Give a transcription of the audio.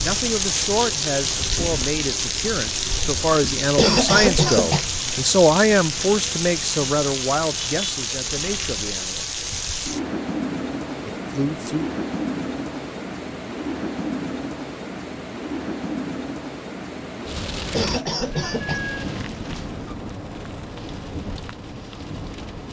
Nothing of the sort has before made its appearance so far as the annals of science go, and so I am forced to make some rather wild guesses at the nature of the animal. It flew through.